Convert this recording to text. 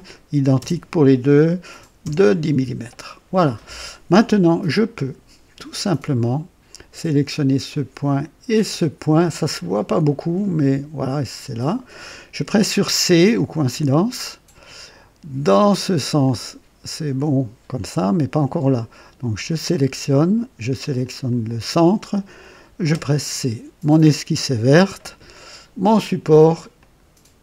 identique pour les deux, de 10 mm. Voilà. Maintenant, je peux tout simplement sélectionner ce point et ce point. Ça se voit pas beaucoup, mais voilà, c'est là. Je presse sur C ou coïncidence. Dans ce sens, c'est bon comme ça, mais pas encore là. Donc je sélectionne le centre, je presse C. Mon esquisse est verte, mon support